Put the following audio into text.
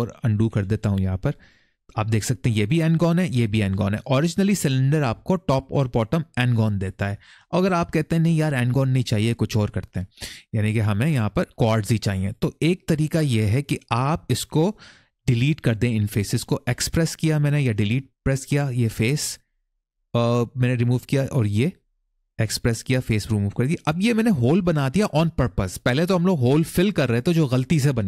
और अंडू कर देता हूं यहाँ पर। आप देख सकते हैं ये भी एनगॉन है, ये भी एनगॉन है। ओरिजिनली सिलेंडर आपको टॉप और बॉटम एनगॉन देता है। अगर आप कहते हैं नहीं यार एनगॉन नहीं चाहिए, कुछ और करते हैं, यानी कि हमें यहाँ पर क्वार्ट्ज ही चाहिए, तो एक तरीका ये है कि आप इसको डिलीट कर दें। इन फेसेस को एक्सप्रेस किया मैंने या डिलीट प्रेस किया, ये फेस मैंने रिमूव किया और ये एक्सप्रेस किया, फेस रिमूव कर दिया। अब ये मैंने होल बना दिया ऑन पर्पस। पहले तो हम लोग होल फिल कर रहे थे जो गलती से बन